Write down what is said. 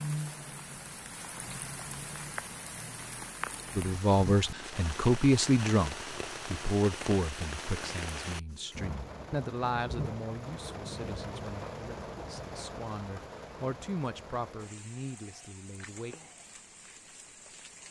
With revolvers and copiously drunk, he poured forth into Quicksand's main stream. That the lives of the more useful citizens were not recklessly squandered, or too much property needlessly laid waste.